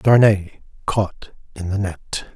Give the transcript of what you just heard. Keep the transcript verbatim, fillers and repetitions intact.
Darnay caught in the net.